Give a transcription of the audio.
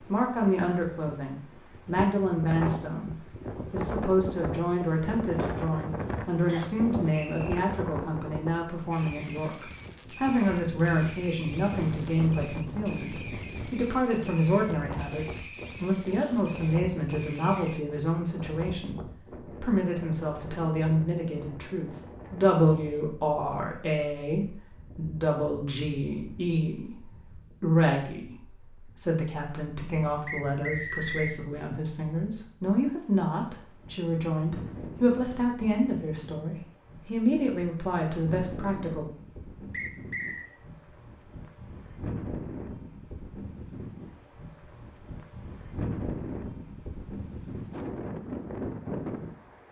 Mark on the underclothing, Magdalen Vanstone, is supposed to have joined or attempted to join, under an assumed name, a theatrical company now performing at York. Having on this rare occasion nothing to gain by concealment, he departed from his ordinary habits, and with the utmost amazement at the novelty of his own situation, permitted himself to tell the unmitigated truth. "W-R-A-G-G-E, Wragge," said the captain, ticking off the letters persuasively on his fingers. "No, you have not," she rejoined. "You have left out the end of your story." He immediately replied to the best practical